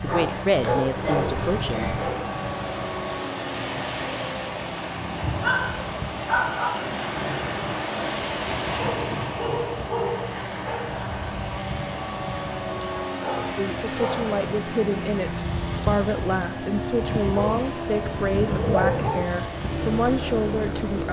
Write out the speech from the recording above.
The great Fred may have seen us approaching. The kitchen light was hidden in it. Margaret laughed and switched her long, thick braid of black hair from one shoulder to the